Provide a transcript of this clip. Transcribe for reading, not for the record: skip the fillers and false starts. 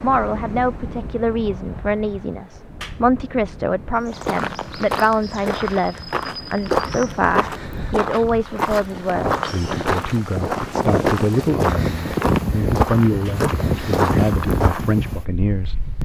Morrel had no particular reason for uneasiness. Monte Cristo had promised him that Valentine should live, and so far he had always fulfilled his word. The Tortuga stopped at a little island near Hispaniola, which was inhabited by French buccaneers.